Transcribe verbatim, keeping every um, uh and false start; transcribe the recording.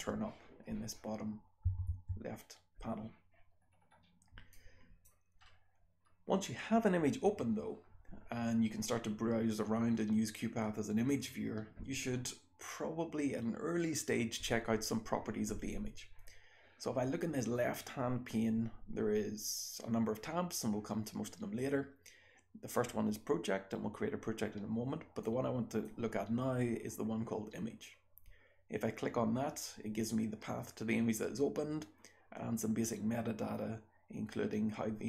turn up in this bottom left panel. Once you have an image open though, and you can start to browse around and use QuPath as an image viewer, you should probably at an early stage check out some properties of the image. So if I look in this left hand pane, there is a number of tabs, and we'll come to most of them later. The first one is project, and we'll create a project in a moment, but the one I want to look at now is the one called image. If I click on that, it gives me the path to the image that is opened and some basic metadata, including how the